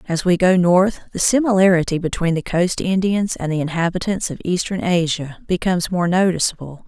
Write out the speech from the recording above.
As we go north, the similarity between the coast Indians and the inhabitants of Eastern Asia becomes more noticeable.